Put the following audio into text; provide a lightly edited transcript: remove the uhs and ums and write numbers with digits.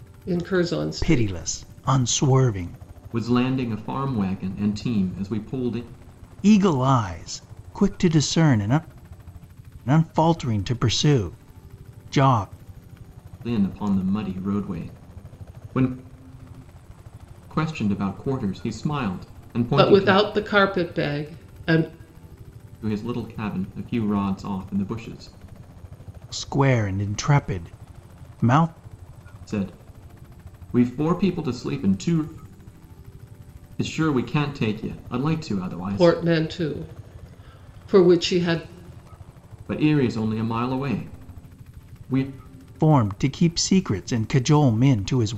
in Curzon Street. Pitiless, unswerving. Was landing a farm wagon and team as we pulled in. Eagle eyes, quick to discern and unfaltering to pursue. Jog in upon the muddy roadway. When questioned about quarters, he smiled and pointed but without the carpet bag and to his little cabin a few rods off in the bushes. Square and intrepid. Mouth said, "We've 4 people to sleep in 2. It's sure we can't take you. I'd like to otherwise." Portmanteau, for which he had. But Erie's only a mile away. We formed to keep secrets and cajole men to his